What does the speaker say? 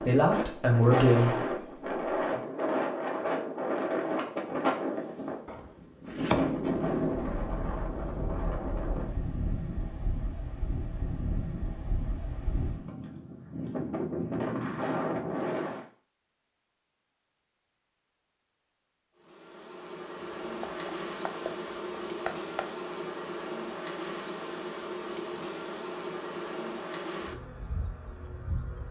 They laughed and were gay.